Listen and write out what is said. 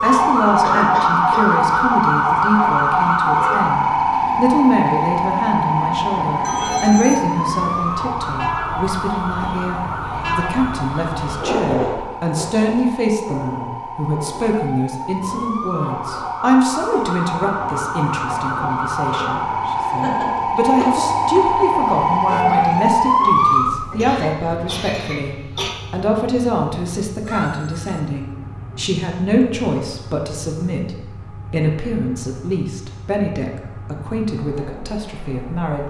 As the last act in the curious comedy of the decoy came to its end, little Mary laid her hand on my shoulder, and raising herself on tiptoe, whispered in my ear. The captain left his chair and sternly faced the man who had spoken those insolent words. "I'm sorry to interrupt this interesting conversation," she said, "but I have stupidly forgotten one of my domestic duties." The other bowed respectfully and offered his arm to assist the Count in descending. She had no choice but to submit, in appearance at least. Bennydeck, acquainted with the catastrophe of marriage